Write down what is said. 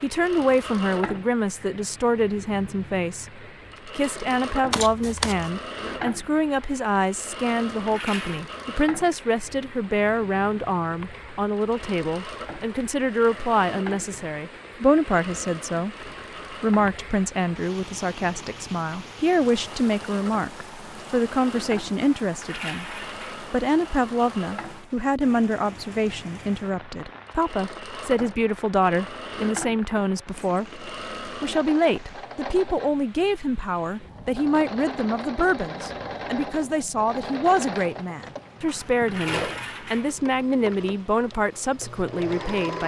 He turned away from her with a grimace that distorted his handsome face, kissed Anna Pavlovna's hand, and screwing up his eyes, scanned the whole company. The princess rested her bare, round arm on a little table and considered a reply unnecessary. "Bonaparte has said so," remarked Prince Andrew with a sarcastic smile. Pierre wished to make a remark, for the conversation interested him, but Anna Pavlovna, who had him under observation, interrupted. "Papa," said his beautiful daughter, in the same tone as before, "we shall be late. The people only gave him power that he might rid them of the Bourbons, and because they saw that he was a great man." Spared him, and this magnanimity Bonaparte subsequently repaid by